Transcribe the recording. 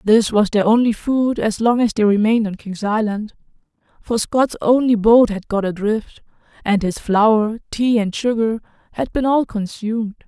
This was their only food as long as they remained on King's Island, for Scott's only boat had got adrift, and his flour, tea and sugar had been all consumed.